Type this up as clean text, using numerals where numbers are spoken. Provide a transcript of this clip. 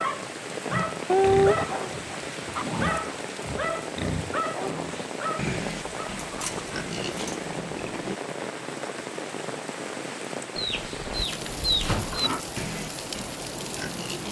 (no speech)